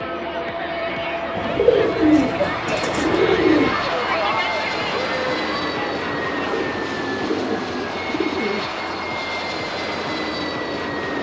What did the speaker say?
(no speech)